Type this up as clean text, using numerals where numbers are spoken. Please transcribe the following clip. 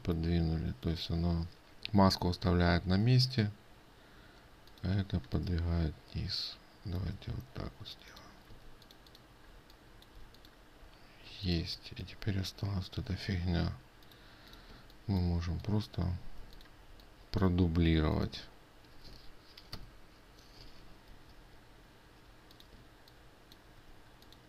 подвинули. То есть оно маску оставляет на месте, а это подвигает вниз. Давайте вот так вот сделаем. Есть. И теперь осталась вот эта фигня. Мы можем просто продублировать.